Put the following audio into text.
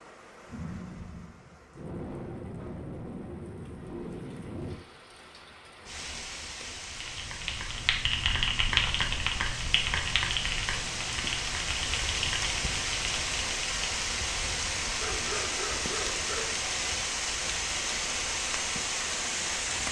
(no speech)